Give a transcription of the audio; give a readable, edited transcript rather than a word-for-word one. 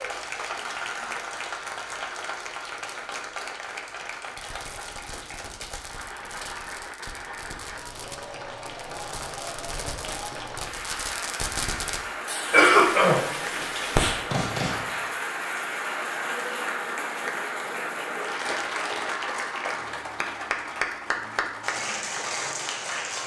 (no speech)